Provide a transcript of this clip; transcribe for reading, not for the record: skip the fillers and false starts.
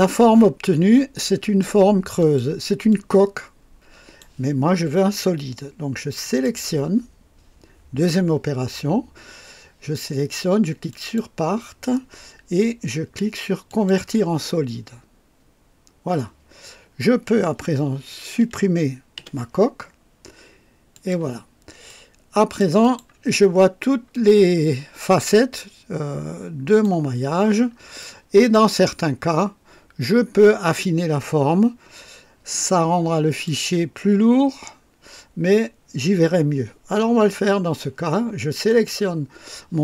La forme obtenue, c'est une forme creuse, c'est une coque. Mais moi, je veux un solide. Donc, je sélectionne. Deuxième opération. Je sélectionne, je clique sur Part et je clique sur Convertir en solide. Voilà. Je peux à présent supprimer ma coque. Et voilà. À présent, je vois toutes les facettes de mon maillage. Et dans certains cas, je peux affiner la forme. Ça rendra le fichier plus lourd, mais j'y verrai mieux. Alors on va le faire dans ce cas. Je sélectionne mon